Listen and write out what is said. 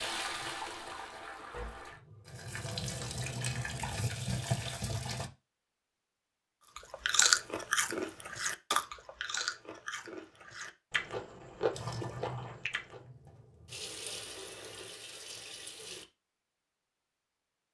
(no speech)